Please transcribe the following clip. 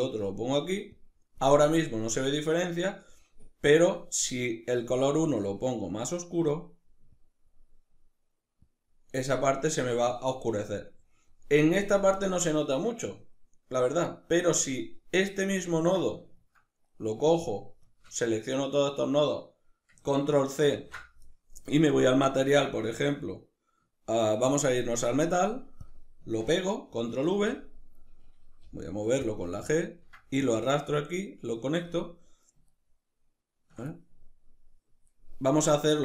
otro lo pongo aquí. Ahora mismo no se ve diferencia, pero si el color 1 lo pongo más oscuro, esa parte se me va a oscurecer. En esta parte no se nota mucho, la verdad, pero si este mismo nodo lo cojo, selecciono todos estos nodos, control C y me voy al material, por ejemplo, vamos a irnos al metal, lo pego, control V, voy a moverlo con la G y lo arrastro aquí, lo conecto. ¿Vale? Vamos a hacerlo